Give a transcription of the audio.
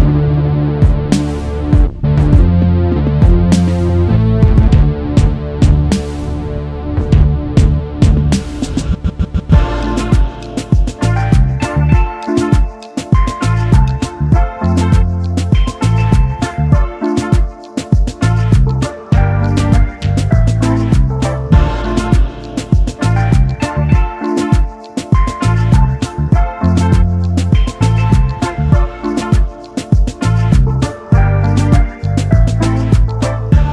(no speech)